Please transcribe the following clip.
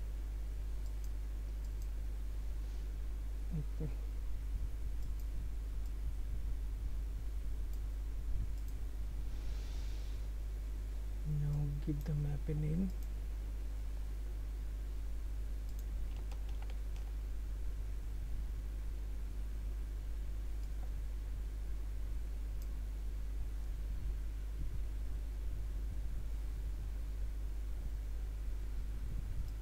Now give the map a name.